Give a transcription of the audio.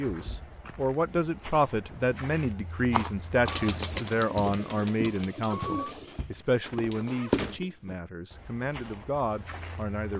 use? Or what does it profit that many decrees and statutes thereon are made in the council, especially when these chief matters commanded of God are neither